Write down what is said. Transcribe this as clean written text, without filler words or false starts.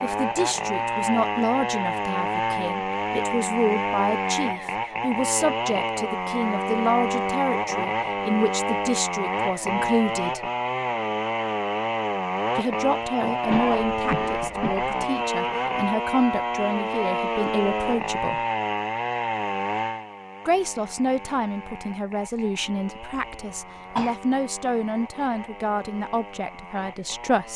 If the district was not large enough to have a king, it was ruled by a chief, who was subject to the king of the larger territory in which the district was included. She had dropped her annoying tactics toward the teacher, and her conduct during the year had been irreproachable. Grace lost no time in putting her resolution into practice, and left no stone unturned regarding the object of her distrust.